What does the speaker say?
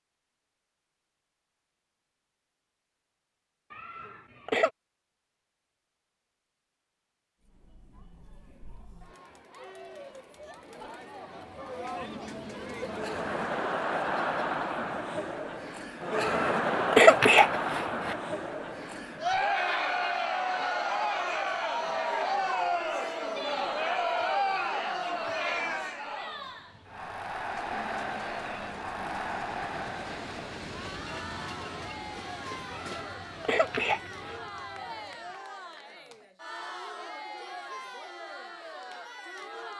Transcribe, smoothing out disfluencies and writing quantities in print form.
(no speech)